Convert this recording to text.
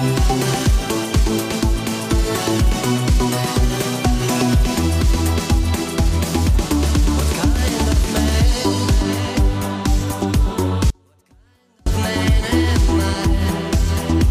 (no speech)